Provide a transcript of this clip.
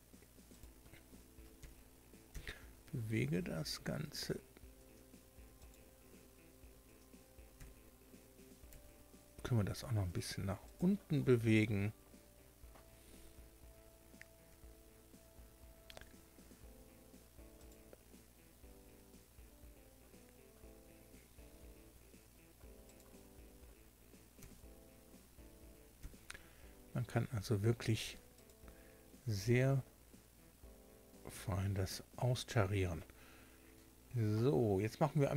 Bewege das Ganze können wir das auch noch ein bisschen nach unten bewegen. Man kann also wirklich sehr fein das austarieren. So, jetzt machen wir